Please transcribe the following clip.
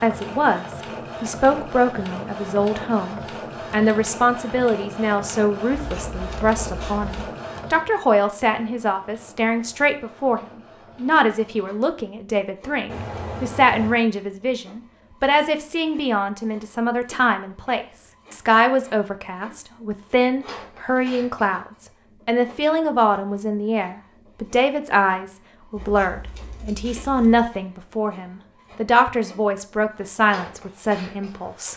As it was, he spoke brokenly of his old home, and the responsibilities now so ruthlessly thrust upon him. Dr. Hoyle sat in his office staring straight before him, not as if he were looking at David Thryng, who sat in range of his vision, but as if seeing beyond him into some other time and place. The sky was overcast, with thin, hurrying clouds, and the feeling of autumn was in the air, but David's eyes were blurred, and he saw nothing before him. The doctor's voice broke the silence with sudden impulse.